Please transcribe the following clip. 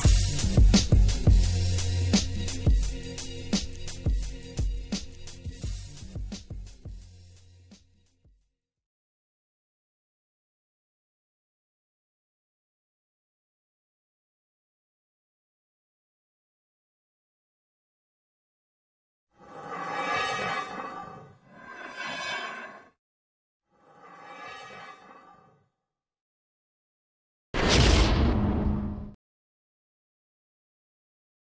(no speech)